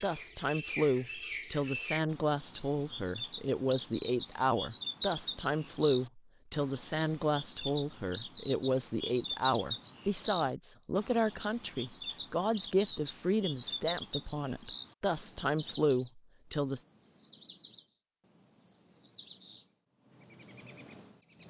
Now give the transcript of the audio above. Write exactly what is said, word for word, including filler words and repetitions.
Thus time flew, till the sand-glass told her it was the eighth hour. Thus time flew, till the sand-glass told her it was the eighth hour. Besides, look at our country. God's gift of freedom is stamped upon it. Thus time flew, till the